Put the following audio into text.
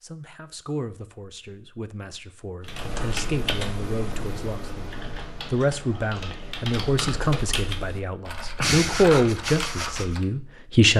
Some half-score of the foresters, with Master Ford, had escaped along the road towards Locksley. The rest were bound, and their horses confiscated by the outlaws. No quarrel with justice, say you? He shouted.